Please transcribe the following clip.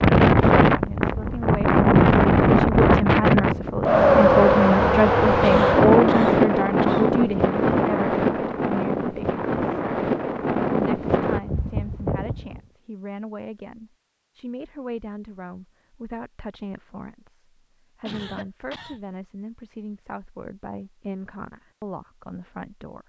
Agnes, looking away from him, she whipped him hard and mercifully, and told him the dreadful thing old Mr. Darnay would do to him if ever he got near the big house. The next time Samson had a chance he ran away again. She made her way down to Rome without touching at Florence, having gone first to Venice and then proceeding southward by Ancona. There was a lock on the front door.